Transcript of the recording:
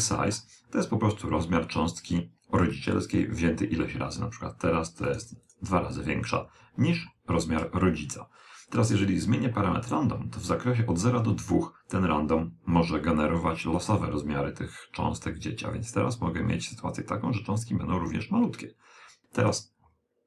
size to jest po prostu rozmiar cząstki rodzicielskiej wzięty ileś razy. Na przykład teraz to jest 2 razy większa niż rozmiar rodzica. Teraz jeżeli zmienię parametr random, to w zakresie od 0 do 2 ten random może generować losowe rozmiary tych cząstek dzieci. A więc teraz mogę mieć sytuację taką, że cząstki będą również malutkie. Teraz